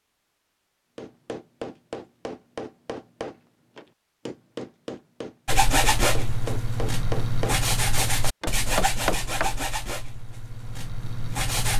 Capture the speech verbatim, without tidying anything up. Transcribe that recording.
(no speech)